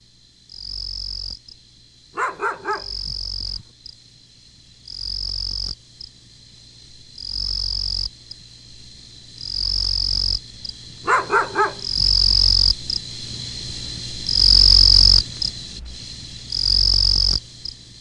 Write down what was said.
(no speech)